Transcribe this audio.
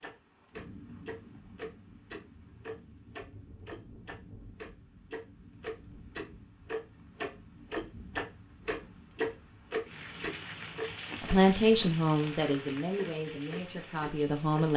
Plantation Home that is in many ways a miniature copy of the home